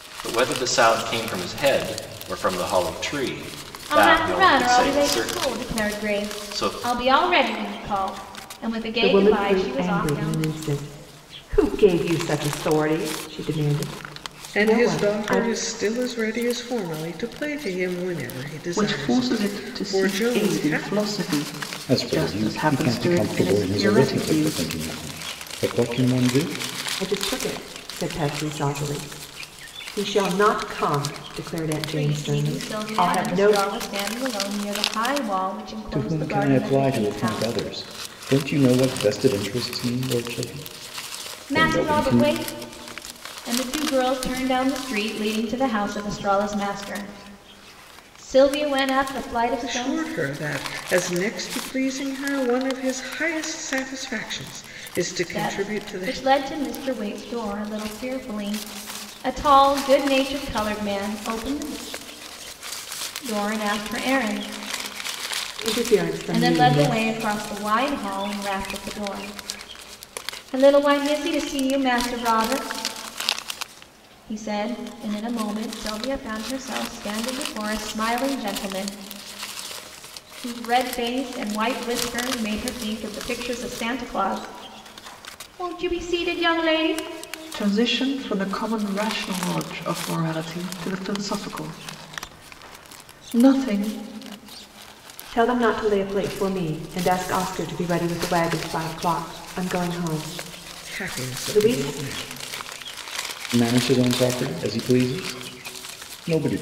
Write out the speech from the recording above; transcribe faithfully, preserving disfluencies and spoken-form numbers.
But whether the sound came from his head or from the hollow tree, I'll that no one could say with certainty. Declared Grace. So I'll be all ready when you call. And with a gay goodbye, she was off down the instant. Who gave you such authority? She demanded. And no his daughter is still as ready as formerly to play to him whenever he desires. Which forces it to seek aid in philosophy. As for you, you can't be comfortable in his erratic way of thinking of me. But what can one do? I just took it, said Patsy softly. He shall not come, declared Aunt Jane sternly. I'll have no... standing alone near the high wall which enclosed to whom can I apply to account others? Don't you know what vested interests mean, Lord Chilton? Master Robert, wait! And the two girls turned down the street leading to the house of Estralla's master. Sylvia went up the flight of steps. Assured her that, as next to pleasing her, one of his highest satisfactions is to contribute to the... Which led to Mister Waite's door a little fearfully. A tall, good-natured colored man opened the door and asked her errand, and then led the way across the wide hall and rapped at the door. A little white missy to see you, Master Robert, he said, and in a moment Sylvia found herself standing before a smiling gentleman, whose red face and white whiskers made her think of the pictures of Santa Claus. Won't you be seated, young lady? Transition from the common rational knowledge of morality to the philosophical. Nothing. Tell them not to lay a plate for me, and ask Oscar to be ready with the wagon at five o'clock. I'm going home. Happiness. Louise? Manage his own property as he pleases. Nobody